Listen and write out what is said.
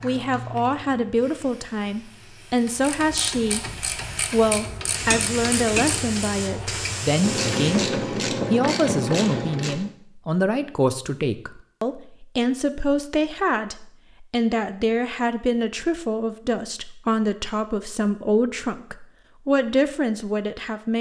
We have all had a beautiful time, and so has she. Well, I've learned a lesson by it. Then, again, he offers his own opinion on the right course to take. And suppose they had, and that there had been a trifle of dust on the top of some old trunk. What difference would it have made?